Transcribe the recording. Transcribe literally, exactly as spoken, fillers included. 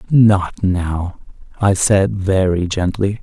"Not now," I said very gently.